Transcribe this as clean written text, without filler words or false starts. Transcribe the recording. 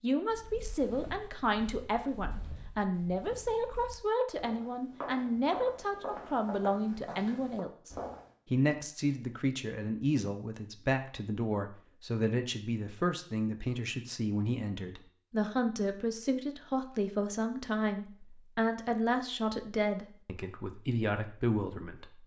You must be civil and kind to everyone, and never say a cross word to anyone, and never touch a crumb belonging to anyone else." He next seated the creature at an easel with its back to the door, so that it should be the first thing the painter should see when he entered. The hunter pursued it hotly for some time, and at last shot it dead, with idiotic bewilderment.